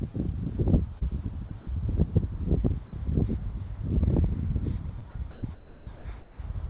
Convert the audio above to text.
(no speech)